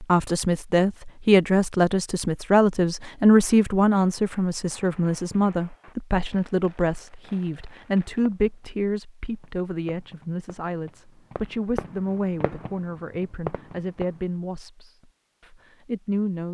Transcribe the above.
After Smith's death, he addressed letters to Smith's relatives and received one answer from a sister of Melissa's mother. The passionate little breast heaved, and 2 big tears peeped over the edge of Melissa's eyelids, but she whisked them away with the corner of her apron as if they had been wasps. It knew no